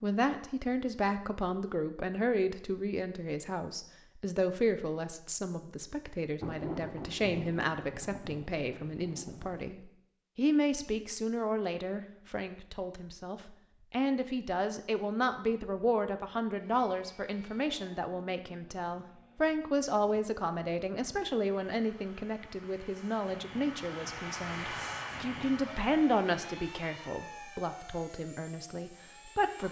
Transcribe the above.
With that he turned his back upon the group and hurried to re enter his house, as though fearful lest some of the spectators might endeavor to shame him out of accepting pay from an innocent party. "He may speak sooner or later," Frank told himself, "and if he does, it will not be the reward of $100 for information that will make him tell." Frank was always accommodating, especially when anything connected with his knowledge of nature was concerned. "You can depend on us to be careful," Bluff told him earnestly. "But for